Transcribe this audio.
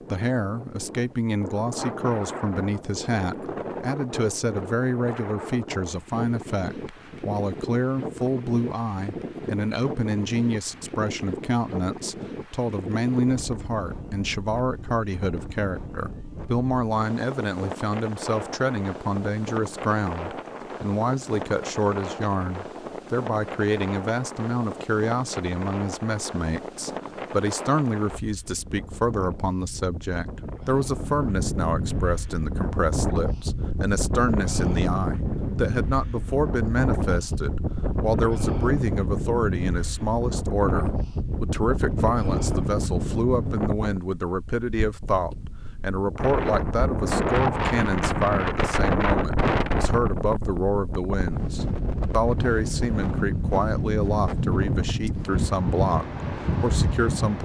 The hair, escaping in glossy curls from beneath his hat, added to a set of very regular features a fine effect, while a clear, full blue eye and an open, ingenuous expression of countenance told of manliness of heart and chivalric hardihood of character. Bill Marline evidently found himself treading upon dangerous ground, and wisely cut short his yarn, thereby creating a vast amount of curiosity among his messmates, but he sternly refused to speak further upon the subject. There was a firmness now expressed in the compressed lips, and a sternness in the eye, that had not before been manifested, while there was a breathing of authority in his smallest order. With terrific violence the vessel flew up in the wind with the rapidity of thought, and a report like that of a score of cannons fired at the same moment was heard above the roar of the winds. Solitary seamen creep quietly aloft to reeve a sheet through some block, or secure some